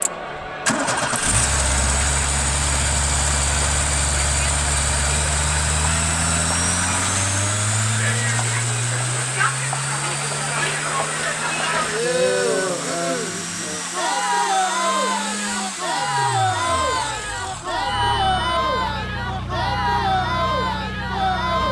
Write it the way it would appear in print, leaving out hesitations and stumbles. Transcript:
(no speech)